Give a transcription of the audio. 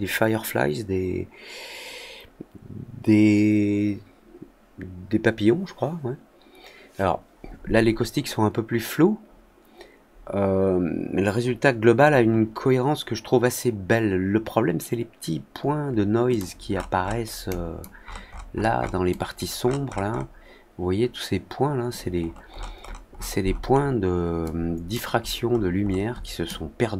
fireflies, des papillons, je crois. Ouais. Alors là, les caustiques sont un peu plus flous. Mais le résultat global a une cohérence que je trouve assez belle. Le problème, c'est les petits points de noise qui apparaissent là, dans les parties sombres. Là. Vous voyez, tous ces points là, c'est des points de diffraction de lumière qui se sont perdus